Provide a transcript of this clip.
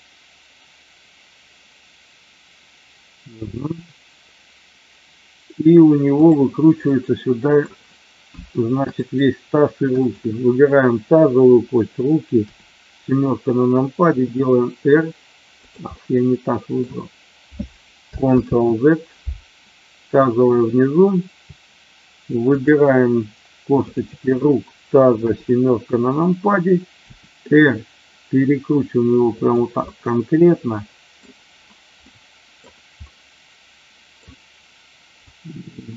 И у него выкручивается сюда, значит, весь таз и руки. Выбираем тазовую кость, руки, семерка на нампаде, делаем R. Я не так выбрал. Ctrl-Z. Тазовая внизу. Выбираем косточки рук, таза, семерка на нампаде. R. Перекручиваем его прямо вот так конкретно.